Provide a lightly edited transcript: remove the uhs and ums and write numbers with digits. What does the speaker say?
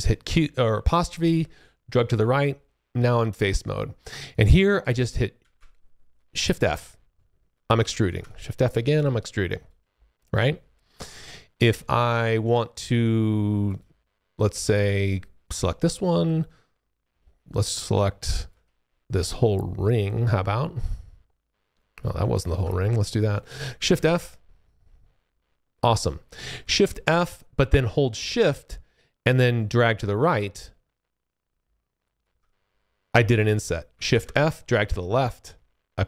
hit Q or apostrophe, drug to the right. Now in face mode. And here I just hit Shift F. I'm extruding. Shift F again, I'm extruding, right? If I want to, let's say, select this one, let's select this whole ring. How about? Oh, that wasn't the whole ring. Let's do that. Shift F. Awesome. Shift F, but then hold Shift and then drag to the right. I did an inset. Shift F, drag to the left. I